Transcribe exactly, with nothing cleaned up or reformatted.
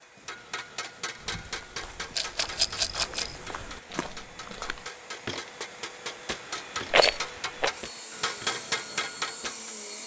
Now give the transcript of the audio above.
(no speech)